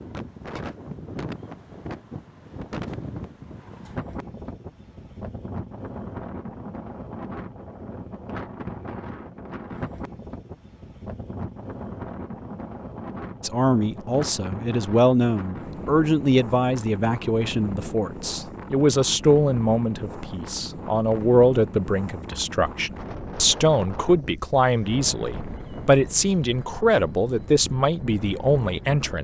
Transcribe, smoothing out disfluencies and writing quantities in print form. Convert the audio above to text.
The army also, it is well known, urgently advised the evacuation of the forts. It was a stolen moment of peace on a world at the brink of destruction. Stone could be climbed easily, but it seemed incredible that this might be the only entrance